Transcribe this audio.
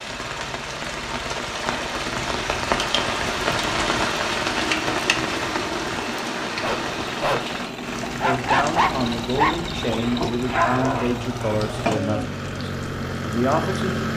Down on the golden chain, we would find the cars for nothing. The officers